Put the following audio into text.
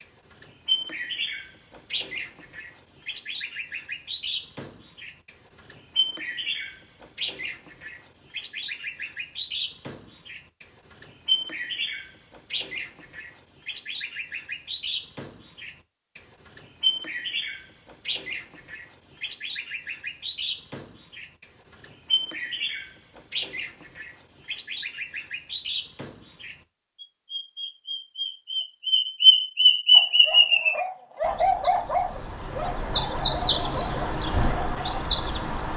(no speech)